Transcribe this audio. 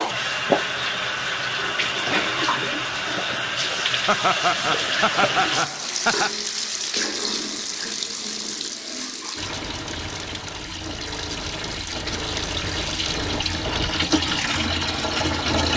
(no speech)